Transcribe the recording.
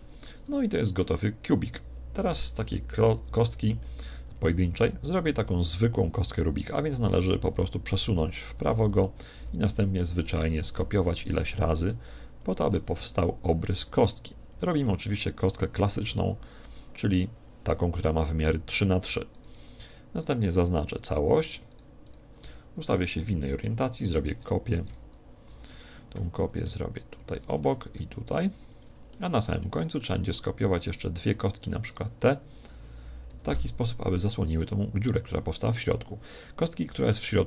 No i to jest gotowy kubik. Teraz z takiej kostki pojedynczej zrobię taką zwykłą kostkę Rubika, a więc należy po prostu przesunąć w prawo go i następnie zwyczajnie skopiować ileś razy, po to, aby powstał obrys kostki. Robimy oczywiście kostkę klasyczną, czyli taką, która ma wymiary 3×3. Następnie zaznaczę całość, ustawię się w innej orientacji, zrobię kopię. Tą kopię zrobię tutaj obok i tutaj, a na samym końcu trzeba będzie skopiować jeszcze dwie kostki, na przykład te, w taki sposób, aby zasłoniły tą dziurę, która powstała w środku. Kostki, która jest w środku,